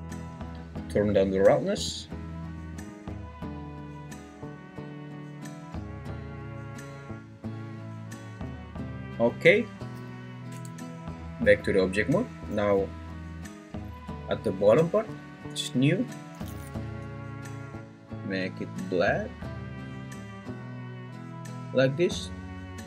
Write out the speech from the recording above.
Turn down the roughness. Okay. Back to the object mode. Now at the bottom part, it's new. Make it black like this.